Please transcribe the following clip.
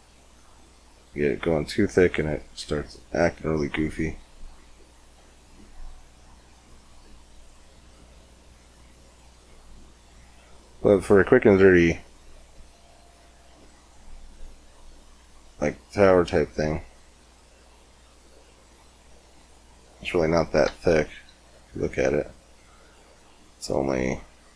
You get it going too thick and it starts acting really goofy. But for a quick and dirty, like tower type thing, it's really not that thick. If you look at it, it's only